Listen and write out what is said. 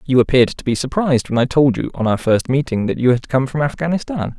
You appeared to be surprised when I told you on our first meeting that you had come from Afghanistan.